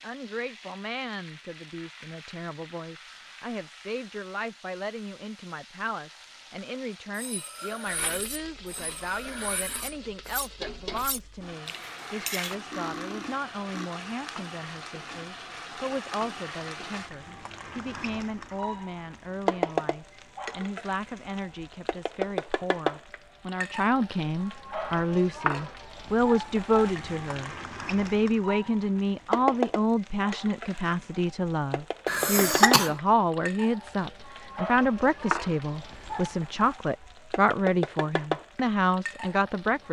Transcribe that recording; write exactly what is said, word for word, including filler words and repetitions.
ungrateful man," said the beast in a terrible voice. "I have saved your life by letting you into my palace, and in return you steal my roses, which I value more than anything else that belongs to me." This youngest daughter was not only more handsome than her sisters, but was also better tempered. He became an old man early in life, and his lack of energy kept us very poor. When our child came, our Lucy, Will was devoted to her, and the baby wakened in me all the old passionate capacity to love. He returned to the hall where he had supped, and found a breakfast table with some chocolate brought ready for him in the house, and got the breakfast